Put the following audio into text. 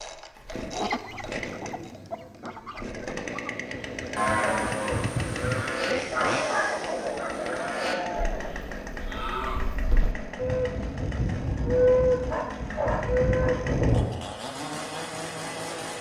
(no speech)